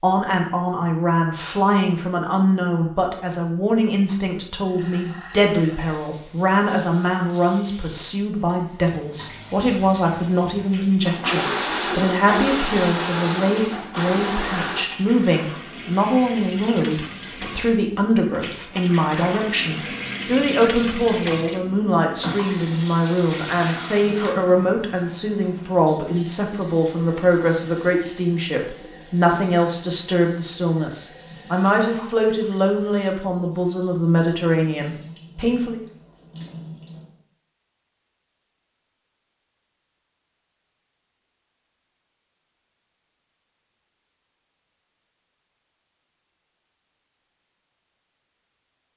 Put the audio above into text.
On and on I ran, flying from an unknown, but, as a warning instinct told me, deadly peril. Ran as a man runs, pursued by devils. What it was I could not even conjecture, but it had the appearance of a vague grey patch moving, not along the road, but through the undergrowth in my direction. Through the open porthole the moonlight streamed into my room, and, save for a remote and soothing throb inseparable from the progress of a great steamship, nothing else disturbed the stillness. I might have floated lonely upon the bosom of the Mediterranean, painfully